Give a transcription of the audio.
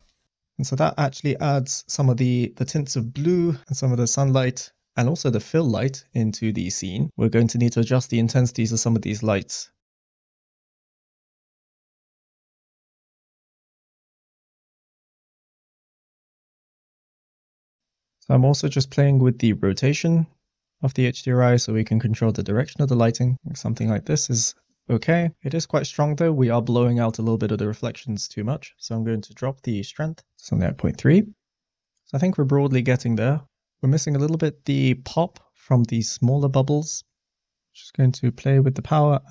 And so that actually adds some of the tints of blue and some of the sunlight and also the fill light into the scene. We're going to need to adjust the intensities of some of these lights. So I'm also just playing with the rotation of the HDRI so we can control the direction of the lighting. Something like this is okay. It is quite strong though. We are blowing out a little bit of the reflections too much. So I'm going to drop the strength, something like 0.3. So I think we're broadly getting there. We're missing a little bit the pop from the smaller bubbles. Just going to play with the power